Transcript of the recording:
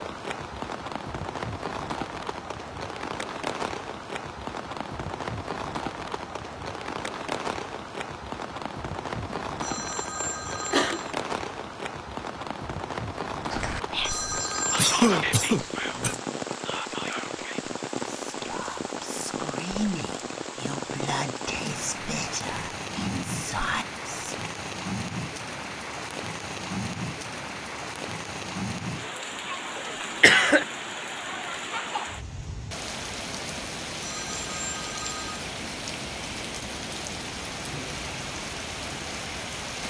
(no speech)